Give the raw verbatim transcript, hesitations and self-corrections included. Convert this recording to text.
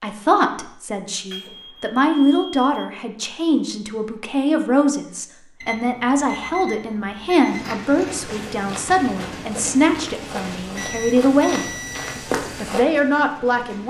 "I thought," said she, "that my little daughter had changed into a bouquet of roses, and that as I held it in my hand, a bird swooped down suddenly and snatched it from me and carried it away." "If they are not black and white,